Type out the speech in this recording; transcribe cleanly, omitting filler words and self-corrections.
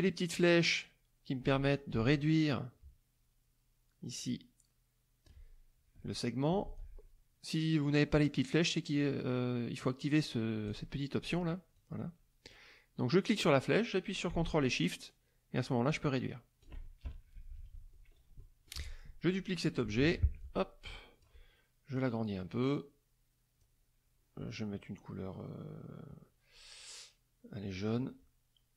les petites flèches qui me permettent de réduire ici le segment. Si vous n'avez pas les petites flèches, c'est qu'il faut activer cette petite option là. Voilà. Donc je clique sur la flèche, j'appuie sur CTRL et SHIFT, et à ce moment-là, je peux réduire. Je duplique cet objet, hop, je l'agrandis un peu, je vais mettre une couleur, elle est jaune,